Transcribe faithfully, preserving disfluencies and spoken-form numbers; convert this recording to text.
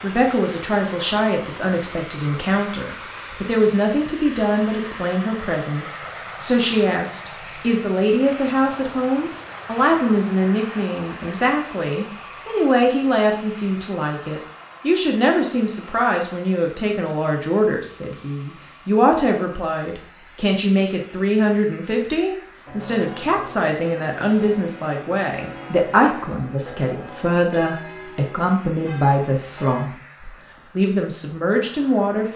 Rebecca was a trifle shy at this unexpected encounter, but there was nothing to be done but explain her presence. So she asked, "Is the lady of the house at home?" "Aladdin isn't a nickname exactly." Anyway, he laughed and seemed to like it. "You should never seem surprised when you have taken a large order," said he. "You ought to have replied, 'Can't you make it three hundred fifty?' instead of capsizing in that unbusinesslike way." The icon was carried further, accompanied by the throng. "Leave them submerged in water